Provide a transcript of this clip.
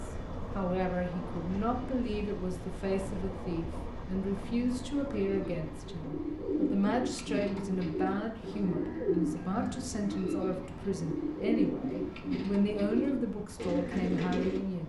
However, he could not believe it was the face of a thief, and refused to appear against him. But the magistrate was in a bad humour, and was about to sentence Oliver to prison anyway, when the owner of the bookstall came hurrying in.